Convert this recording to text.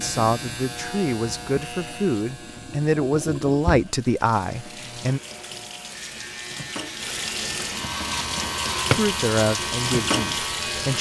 saw that the tree was good for food and that it was a delight to the eye, and fruit thereof and give meat.